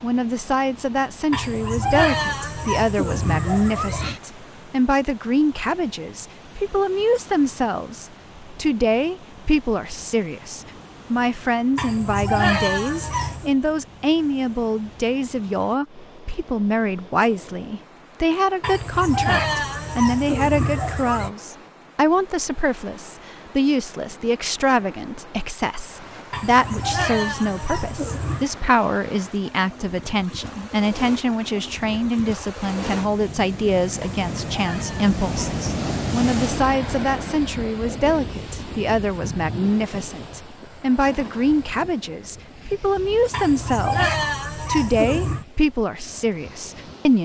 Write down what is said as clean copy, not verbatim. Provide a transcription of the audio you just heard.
One of the sides of that century was delicate, the other was magnificent. And by the green cabbages, people amused themselves. Today, people are serious. My friends in bygone days, in those amiable days of yore, people married wisely. They had a good contract, and then they had a good carouse. I want the superfluous, the useless, the extravagant, excess, that which serves no purpose. This power is the act of attention. An attention which is trained and disciplined can hold its ideas against chance impulses. One of the sides of that century was delicate, the other was magnificent. And by the green cabbages, people amused themselves. Today, people are serious.